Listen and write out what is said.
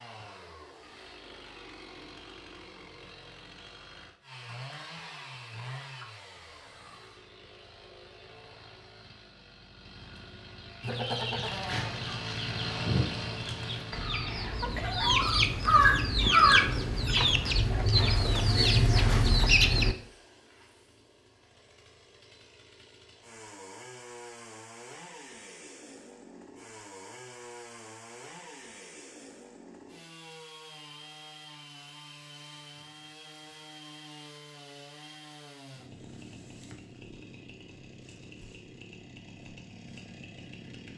(no speech)